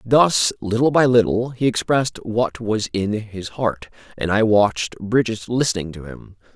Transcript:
Thus, little by little, he expressed what was in his heart, and I watched Bridget listening to him.